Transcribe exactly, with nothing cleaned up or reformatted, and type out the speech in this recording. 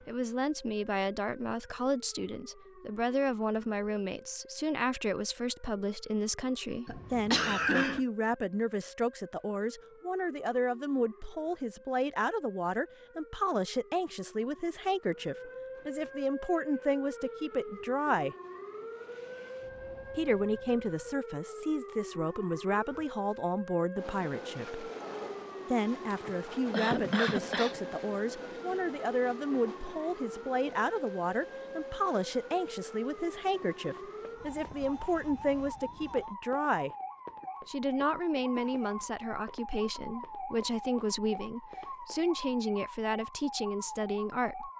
It was lent me by a Dartmouth college student, the brother of one of my roommates, soon after it was first published in this country. Then, after a few rapid nervous strokes at the oars, one or the other of them would pull his blade out of the water and polish it anxiously with his handkerchief, as if the important thing was to keep it dry. Peter, when he came to the surface, seized this rope and was rapidly hauled on board the pirate ship. Then, after a few rapid nervous strokes at the oars, one or the other of them would pull his blade out of the water and polish it anxiously with his handkerchief, as if the important thing was to keep it dry. She did not remain many months at her occupation, which I think was weaving, soon changing it for that of teaching and studying art.